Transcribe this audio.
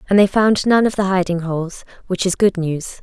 and they found none of the hiding holes, which is good news.